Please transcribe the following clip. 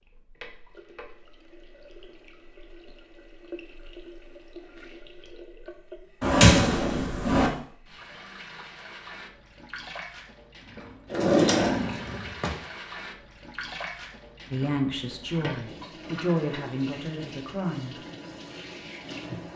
The anxious joy, the joy of having got over the crime.